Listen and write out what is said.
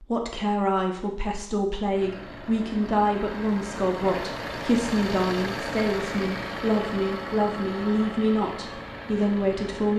What care I for pest or plague? We can die but once, God wot. Kiss me, darling, stay with me, love me, leave me not. He then waited for me.